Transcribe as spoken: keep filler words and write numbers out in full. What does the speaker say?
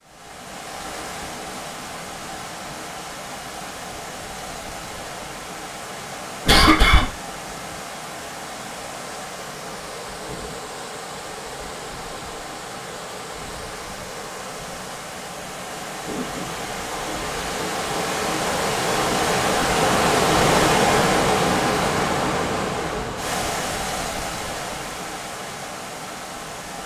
(no speech)